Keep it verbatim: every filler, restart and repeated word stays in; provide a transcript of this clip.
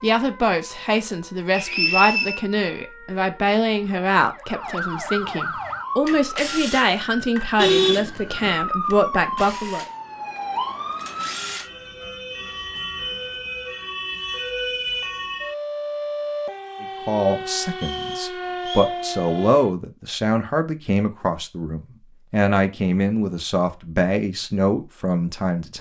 The other boats hastened to the rescue right at the canoe, and by bailing her out, kept her from sinking. Almost every day hunting parties left the camp and brought back buffalo. They call seconds, but so low that the sound hardly came across the room, and I came in with a soft bass note from time to